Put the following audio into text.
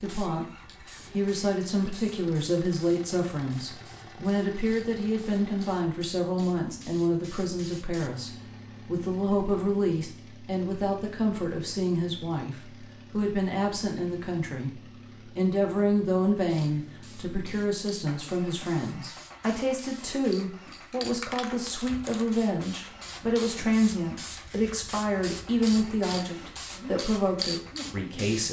DuPont, he recited some particulars of his late sufferings, when it appeared that he had been confined for several months in one of the prisons of Paris, with little hope of release, and without the comfort of seeing his wife, who had been absent in the country, endeavouring, though in vain, to procure assistance from his friends. I tasted, too, what was called the sweet of revenge, but it was transient. It expired even with the object that provoked it. 3 cases